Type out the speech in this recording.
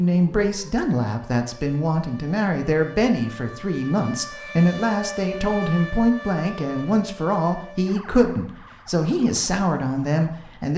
named Brace Dunlap that's been wanting to marry their Benny for 3 months, and at last they told him point blank and once for all he couldn't. So he has soured on them, and